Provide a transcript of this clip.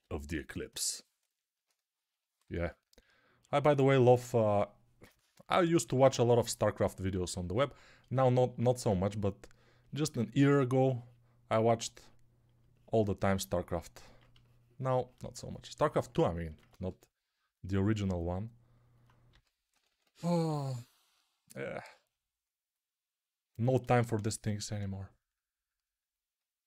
of the eclipse. Yeah. I, by the way, love... I used to watch a lot of StarCraft videos on the web. Now not so much, but just an year ago I watched all the time StarCraft. Now, not so much. StarCraft 2, I mean, not the original one. Oh, yeah. No time for these things anymore.